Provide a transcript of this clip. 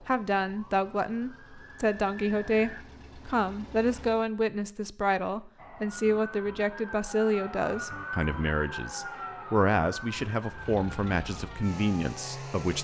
"Have done, thou glutton," said Don Quixote. "Come, let us go and witness this bridal, and see what the rejected Basilio does." Kind of marriages, whereas we should have a form for matches of convenience, of which